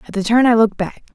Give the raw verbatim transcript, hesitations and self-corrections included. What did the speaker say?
At the turn, I looked back.